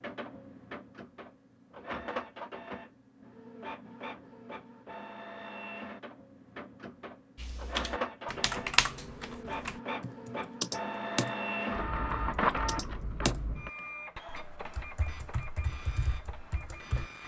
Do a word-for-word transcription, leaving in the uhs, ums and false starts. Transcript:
(no speech)